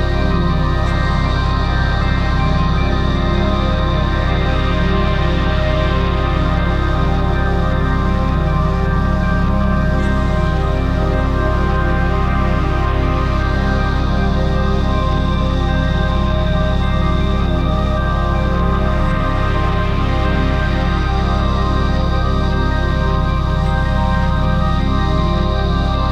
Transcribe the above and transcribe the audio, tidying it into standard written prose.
(no speech)